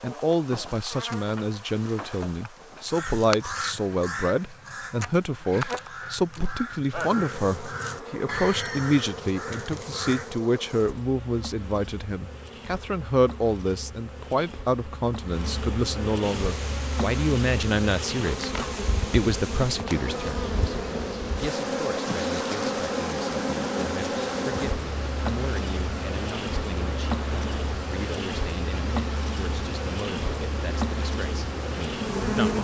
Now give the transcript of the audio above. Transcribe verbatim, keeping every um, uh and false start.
and all this by such a man as General Tilney, so polite, so well bred, and heretofore so particularly fond of her. He approached immediately, and took the seat to which her movements invited him. Catherine heard all this, and, quite out of countenance, could listen no longer. "Why do you imagine I'm not serious? It was the prosecutor's turn." "Yes, of course, President, you expected yourself in the courthouse. Forgive me. I'm ordering you, and I'm not explaining the chief point, for you to understand in a minute, for it's just the motive of it that's the disgrace. I mean, not